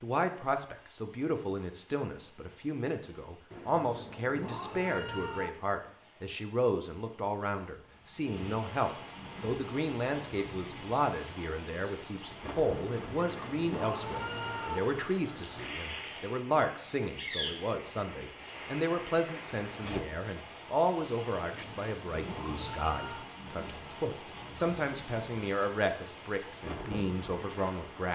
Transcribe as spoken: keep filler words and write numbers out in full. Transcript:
The wide prospect, so beautiful in its stillness but a few minutes ago, almost carried despair to her brave heart as she rose and looked all round her, seeing no help. Though the green landscape was blotted here and there with heaps of coal, it was green elsewhere, and there were trees to see, and there were larks singing, though it was Sunday, and there were pleasant scents in the air, and all was overarched by a bright blue sky, touched with foot, sometimes passing near a wreck of bricks and beams overgrown with grass.